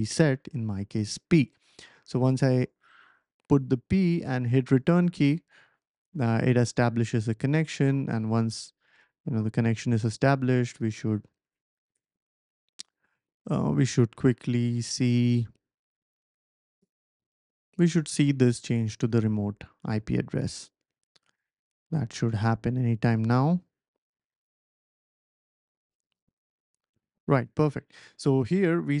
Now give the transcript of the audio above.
set, in my case P. So once I put the P and hit return key, it establishes a connection, and once the connection is established, we should quickly see this change to the remote IP address. That should happen anytime now. Right, perfect. So here we